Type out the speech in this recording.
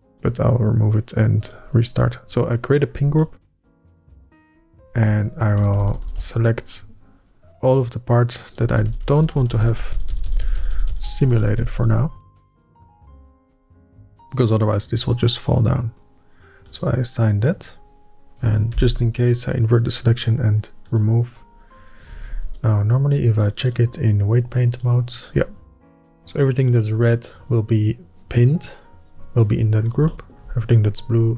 but I'll remove it and restart. So I create a ping group and I will select all of the parts that I don't want to have simulated for now, because otherwise this will just fall down. So I assign that, and just in case I invert the selection and remove. Now normally if I check it in weight paint mode, yeah, so everything that's red will be pinned, will be in that group. Everything that's blue